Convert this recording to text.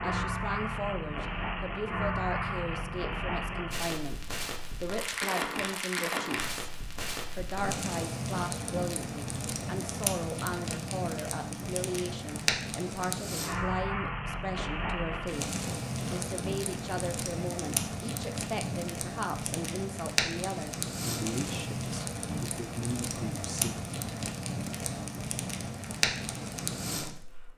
As she sprang forward, her beautiful dark hair escaped from its confinement. The rich blood crimsoned her cheeks. Her dark eyes flashed brilliantly, and sorrow and horror at the humiliation imparted a sublime expression to her face. They surveyed each other for a moment, each expecting, perhaps, an insult from the other.